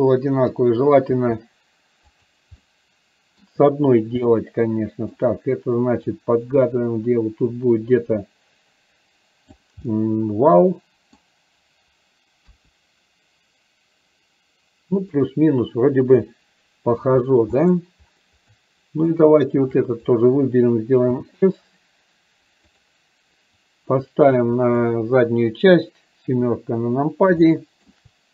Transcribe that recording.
одинаковые. Желательно с одной делать, конечно. Так, это значит подгадываем, где вот тут будет где-то вал. Ну, плюс-минус, вроде бы похожо, да? Ну и давайте вот этот тоже выберем, сделаем S. Поставим на заднюю часть, семерка на нампаде.